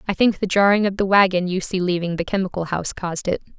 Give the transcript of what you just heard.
I think the jarring of the wagon you see leaving the chemical house caused it.